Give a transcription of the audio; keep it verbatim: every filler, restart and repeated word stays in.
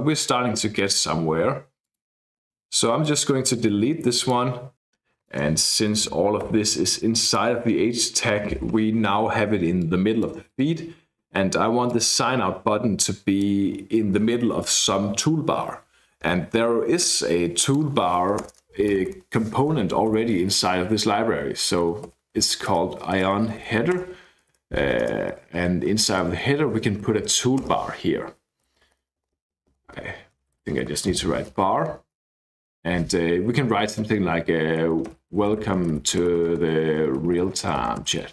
we're starting to get somewhere. So I'm just going to delete this one. And since all of this is inside of the H tag, we now have it in the middle of the feed. And I want the sign out button to be in the middle of some toolbar. And there is a toolbar a component already inside of this library. So it's called Ion Header. Uh, and inside of the header, we can put a toolbar here. I think I just need to write bar. And uh, we can write something like uh, welcome to the real-time chat.